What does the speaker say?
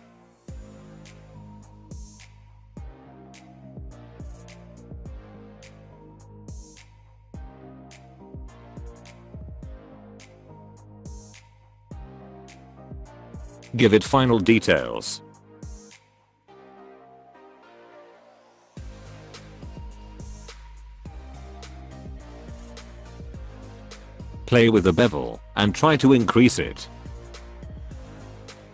Give it final details. Play with the bevel and try to increase it.